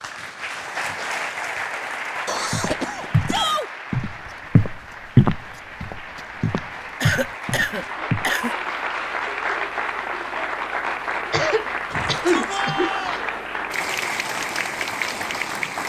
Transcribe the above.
(no speech)